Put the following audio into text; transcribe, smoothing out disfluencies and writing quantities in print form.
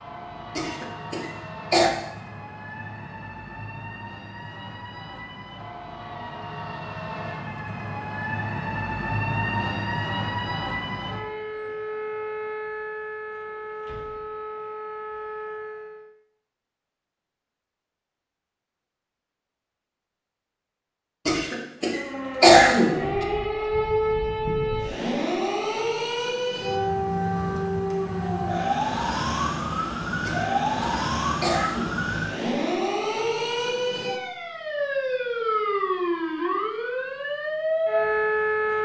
(no speech)